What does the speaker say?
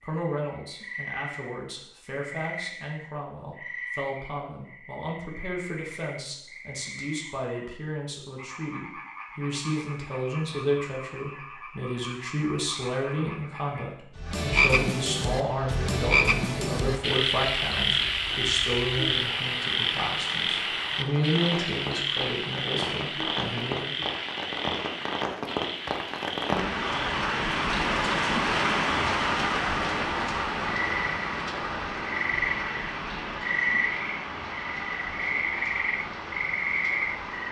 Colonel Reynolds, and afterwards Fairfax and Cromwell, fell upon them, while unprepared for defense and seduced by the appearance of a treaty. He received intelligence of their treachery, made his retreat with celerity and conduct, and showed his small army developing another fortified towns, which still remained in hands of the Protestants, who immediately took his credit in history and history.